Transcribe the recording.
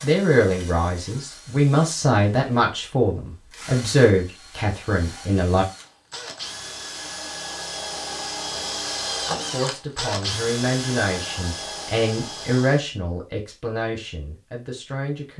Their early risers, we must say that much for them, observed Catherine in a low forced upon her imagination an irrational explanation of the strange occurrence.